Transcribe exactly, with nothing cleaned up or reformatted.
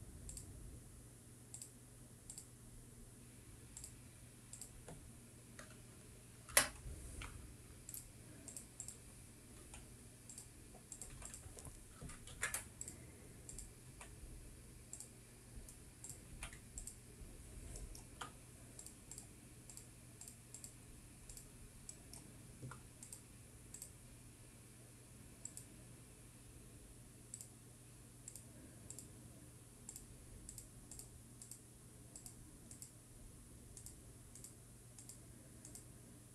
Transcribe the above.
(no speech)